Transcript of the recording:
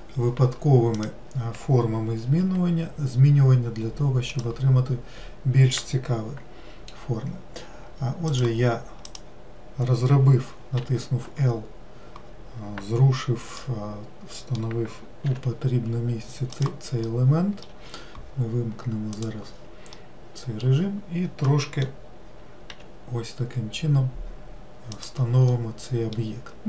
випадковими формами змінювання для того, щоб отримати більш цікаві форми. Отже, я розробив, натиснув L, зрушив, встановив у потрібне місце цей елемент. Ми вимкнемо зараз цей режим і трошки ось таким чином встановимо цей об'єкт.